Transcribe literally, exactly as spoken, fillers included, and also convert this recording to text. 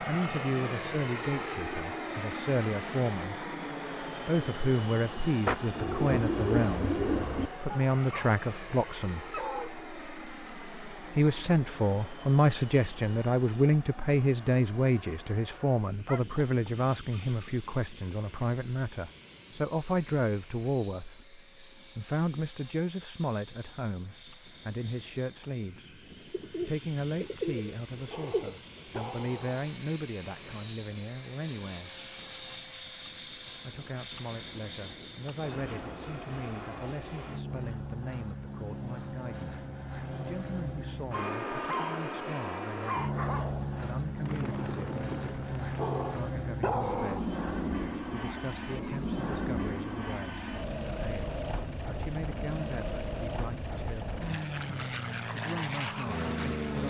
an interview with a surly gatekeeper and a surlier foreman, both of whom were appeased with the coin of the realm, put me on the track of Bloxham. He was sent for on my suggestion that I was willing to pay his day's wages to his foreman for the privilege of asking him a few questions on a private matter. So off I drove to Walworth, and found Mister Joseph Smollett at home and in his shirt sleeves, taking a late tea out of a saucer. Don't believe there ain't nobody of that kind living here or anywhere. I took out Smollett's letter, and as I read it, it seemed to me that the lessons in spelling the name of the court might guide me. The gentleman who saw me was particularly suave in his voice, but uncommunicative in his difficulties in arguing with men. We discussed the attempts and discoveries of the day. She made a gallant effort to be bright and cheerful. "It's a long night night, but